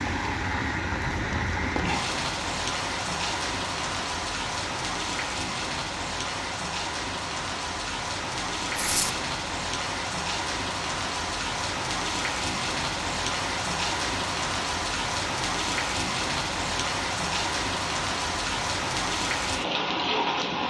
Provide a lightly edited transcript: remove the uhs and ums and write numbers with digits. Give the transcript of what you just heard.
(no speech)